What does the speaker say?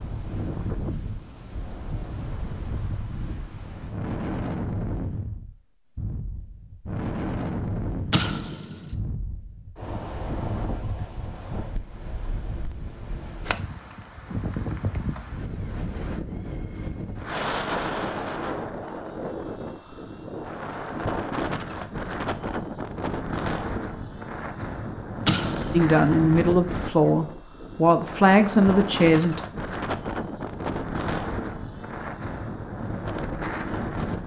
Down in the middle of the floor, while the flags under the chairs and